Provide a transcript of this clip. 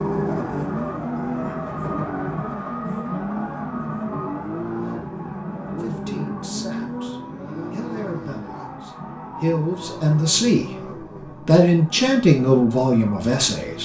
15 Sands, hill-air buildings, hills and the sea. That enchanting little volume of essays